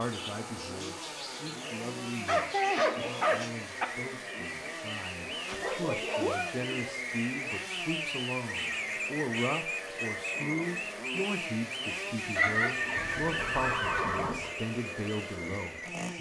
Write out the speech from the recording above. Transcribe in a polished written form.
Artifact is lovely flushed with a generous speed that sweeps along, or rough or smooth, nor heeds the steepy hill, nor falters in the extended vale below.